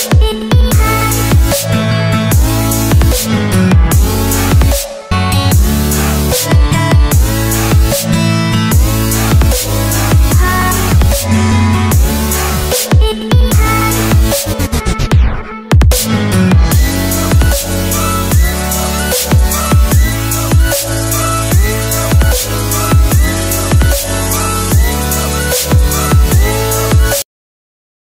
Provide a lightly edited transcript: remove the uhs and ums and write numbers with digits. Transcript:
(no speech)